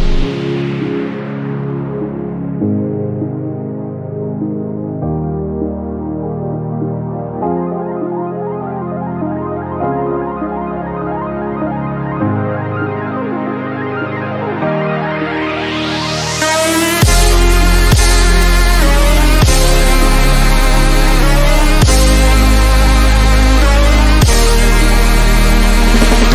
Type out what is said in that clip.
(no speech)